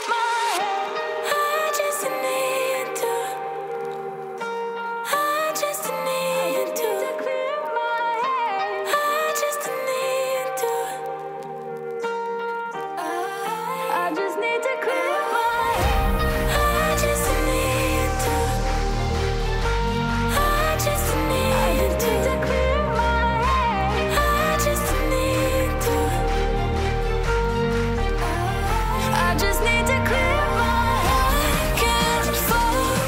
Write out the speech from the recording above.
(no speech)